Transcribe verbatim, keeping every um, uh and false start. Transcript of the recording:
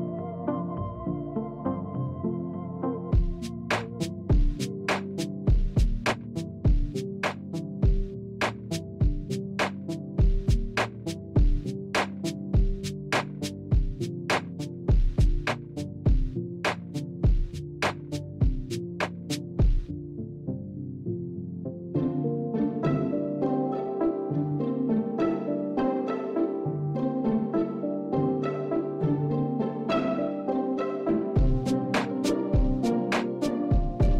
(no speech)